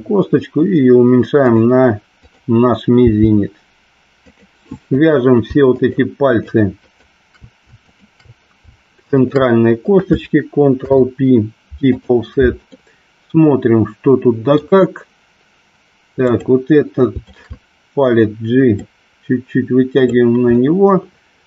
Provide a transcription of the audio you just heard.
косточку и уменьшаем на наш мизинец. Вяжем все вот эти пальцы к центральной косточке, Ctrl-P, Keep Offset. Смотрим, что тут да как. Так, вот этот палец G чуть-чуть вытягиваем на него.